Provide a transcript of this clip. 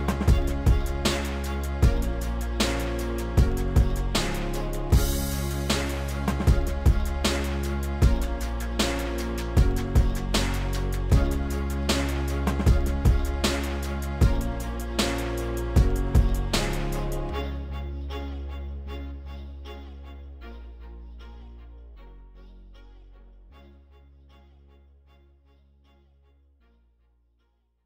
(no speech)